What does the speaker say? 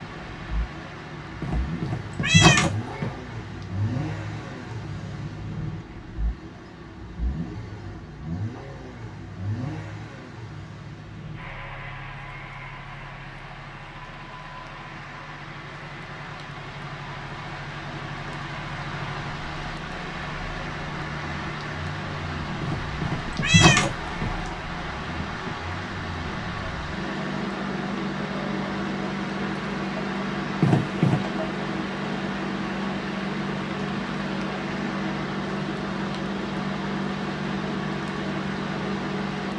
(no speech)